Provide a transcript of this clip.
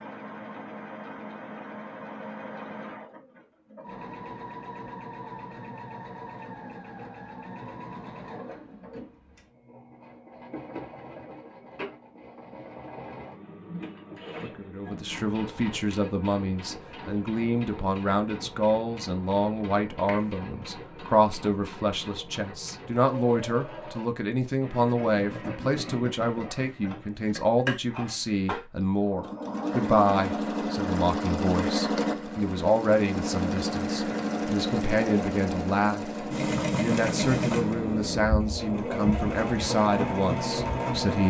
Flickered over the shriveled features of the mummies, and gleamed upon rounded skulls and long white arm bones, crossed over fleshless chests. Do not loiter to look at anything upon the way, for the place to which I will take you contains all that you can see, and more. Goodbye, said the mocking voice, and it was already at some distance, and his companion began to laugh. And in that circular room the sounds seemed to come from every side at once. Said he,